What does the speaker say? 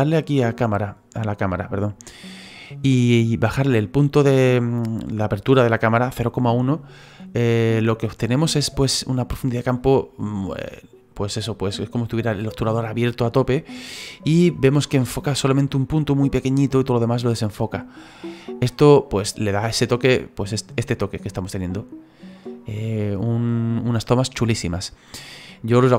darle aquí a la cámara, perdón, y bajarle el punto de la apertura de la cámara 0,1, lo que obtenemos es pues una profundidad de campo, pues eso, pues es como si tuviera el obturador abierto a tope, y vemos que enfoca solamente un punto muy pequeñito y todo lo demás lo desenfoca. Esto pues le da ese toque, pues este toque que estamos teniendo, unas tomas chulísimas. Yo os